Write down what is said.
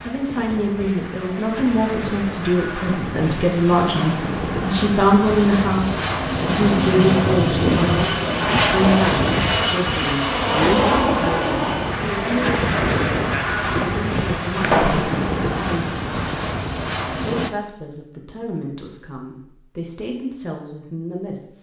Having signed the agreement, there was nothing more for Tess to do at present than to get a lodging, and she found one in the house of whose gable wall she had on opposite, bringing out with perfume 3 pounds a day. It was unremarkable in itself, and also of much value in Dexter. Till the vespers of the tournament was come, they stayed themselves within the lists.